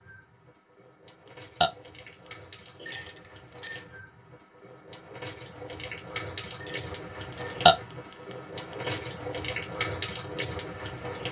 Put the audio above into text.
(no speech)